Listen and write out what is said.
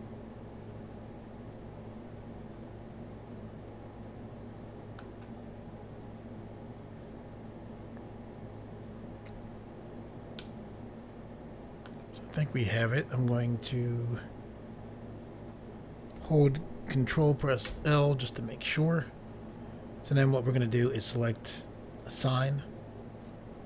I think we have it. I'm going to hold Control, press L just to make sure. So then what we're going to do is select Assign.